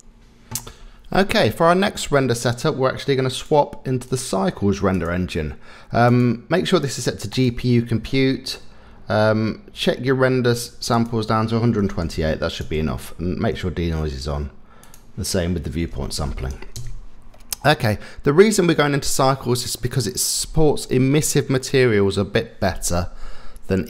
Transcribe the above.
Okay, for our next render setup, we're actually going to swap into the Cycles render engine. Make sure this is set to GPU compute. Check your render samples down to 128, that should be enough. And make sure denoise is on. The same with the viewpoint sampling. Okay, the reason we're going into Cycles is because it supports emissive materials a bit better than